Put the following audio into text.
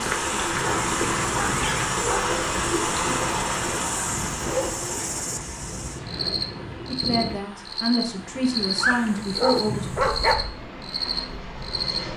Declared that, unless a treaty was signed before August